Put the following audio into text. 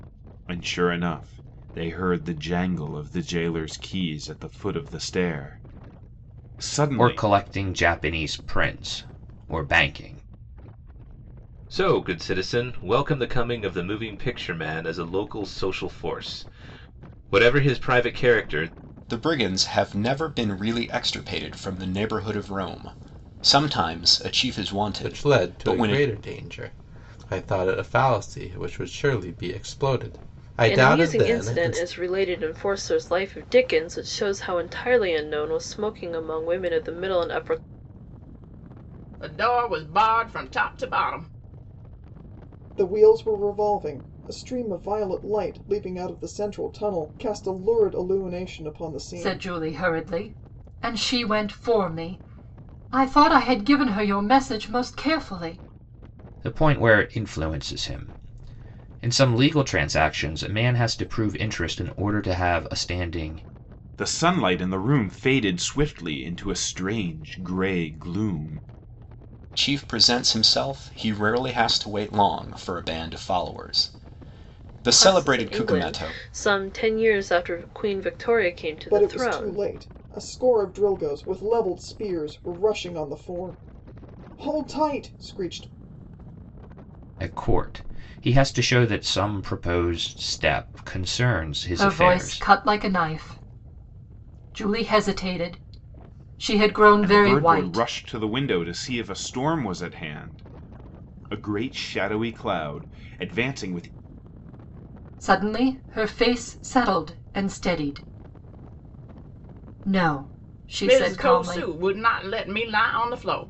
And sure enough, they heard the jangle of the jailer's keys at the foot of the stair. Suddenly... Or collecting Japanese prints. Or banking. So, good citizen, welcome the coming of the moving picture man as a local social force. Whatever his private character, the brigands have never been really extirpated from the neighborhood of Rome. Sometimes a chief is wanted, which led to a greater danger. I thought it a fallacy which would surely be exploded. An amusing incident is related in Forster's Life of Dickens, which shows how entirely unknown was smoking among women of the middle and upper. The door was barred from top to bottom. The wheels were revolving. A stream of violet light leaping out of the central tunnel cast a lurid illumination upon the scene, said Julie hurriedly. And she went for me. I thought I had given her your message most carefully. The point where it influences him. In some legal transactions, a man has to prove interest in order to have a standing. The sunlight in the room faded swiftly into a strange gray gloom. Chief presents himself, he rarely has to wait long for a band of followers. The celebrated Cucumetto. Some 10 years after Queen Victoria came to the throne. But it was too late. A score of Drilgos with leveled spears were rushing on the four. "Hold tight!" screeched. At court, he has to show that some proposed step concerns his affairs. Her voice cut like a knife. Julie hesitated. She had grown very white. Birdwood rushed to the window to see if a storm was at hand. A great shadowy cloud, advancing with... Suddenly, her face settled and steadied. "No," she said calmly. Mrs. Kosu would not let me lie on the floor.